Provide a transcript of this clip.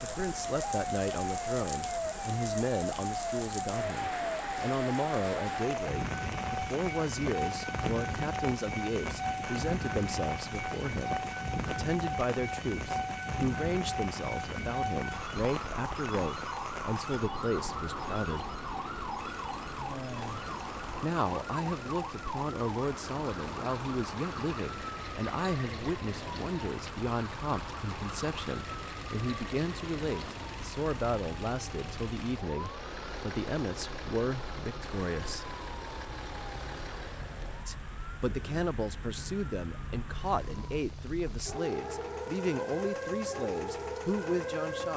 The Prince slept that night on the throne, and his men on the stools about him. And on the morrow at daybreak the 4 Wazirs, or captains of the apes, presented themselves before him, attended by their troops, who ranged themselves about him, rank after rank, until the place was crowded. Now I have looked upon our Lord Solomon while he was yet living, and I have witnessed wonders beyond compt and conception. When he began to relate, the sore battle lasted till the evening, but the emmets were victorious. But the cannibals pursued them and caught and ate 3 of the slaves, leaving only 3 slaves, who with Janshah